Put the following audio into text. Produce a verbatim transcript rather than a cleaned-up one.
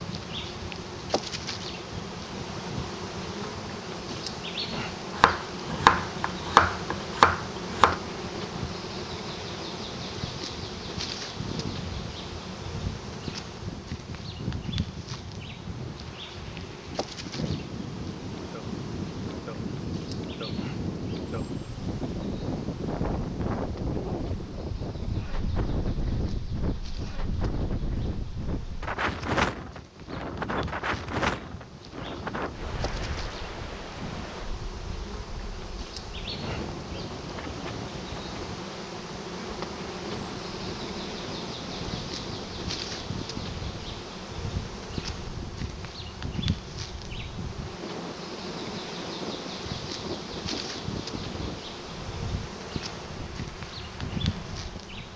(no speech)